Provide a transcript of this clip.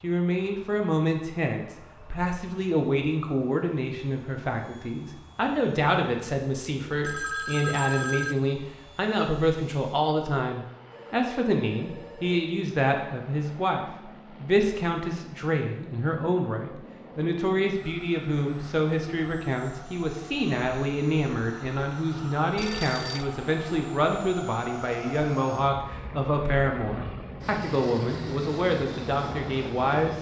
She remained for a moment tense, passively awaiting coordination of her faculties. "I've no doubt of it," said Miss Seyffert, and added amazingly, "I'm out for birth control all the time." As for the name, he had used that of his wife, Viscountess Drane, in her own right, the notorious beauty of whom, so history recounts, he was senilely enamored, and on whose naughty account he was eventually run through the body by a young Mohawk of a paramour. The practical woman was aware that the doctor gave wise,